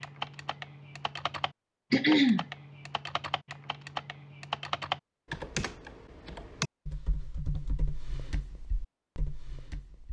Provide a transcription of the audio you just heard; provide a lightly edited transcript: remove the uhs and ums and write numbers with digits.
(no speech)